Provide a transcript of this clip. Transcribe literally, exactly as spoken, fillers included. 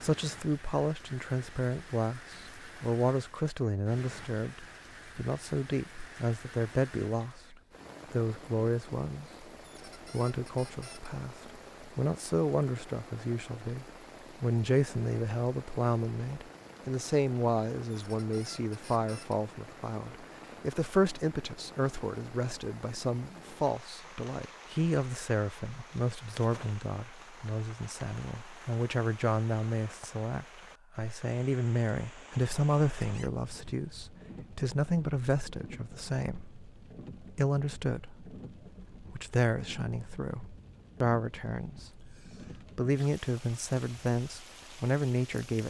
such as through polished and transparent glass, or waters crystalline and undisturbed, but not so deep as that their bed be lost. Those glorious ones, who unto cultures past, were not so wonder-struck as you shall be, when Jason they beheld a ploughman made, in the same wise as one may see the fire fall from a cloud, if the first impetus earthward is rested by some false delight. He of the seraphim, most absorbed in God, Moses and Samuel, and whichever John thou mayest select, I say, and even Mary, and if some other thing your love seduce, 'tis nothing but a vestige of the same, ill understood, which there is shining through. Our returns, believing it to have been severed thence, whenever nature gave it